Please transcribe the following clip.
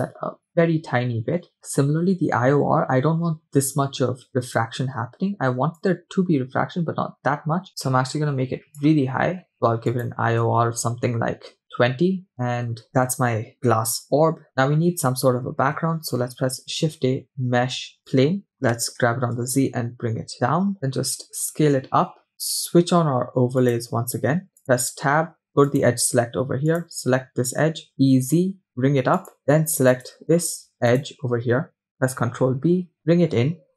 a very tiny bit. Similarly, the IOR, I don't want this much of refraction happening. I want there to be refraction, but not that much. So I'm actually going to make it really high. So I'll give it an IOR of something like 20, and that's my glass orb. Now we need some sort of a background, so let's press Shift A, Mesh Plane. Let's grab it on the Z and bring it down, and just scale it up. Switch on our overlays once again. Press Tab, go to the edge select over here, select this edge, EZ, bring it up, then select this edge over here. Press Ctrl B, bring it in,